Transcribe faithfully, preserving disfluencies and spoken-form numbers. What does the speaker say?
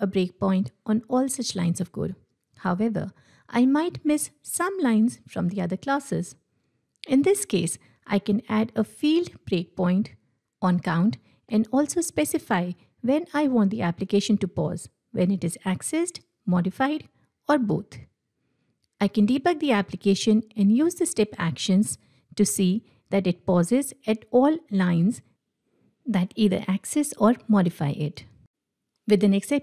a breakpoint on all such lines of code. However, I might miss some lines from the other classes. In this case, I can add a field breakpoint on count and also specify when I want the application to pause, when it is accessed, modified, or both. I can debug the application and use the step actions to see that it pauses at all lines that either access or modify it. With an exception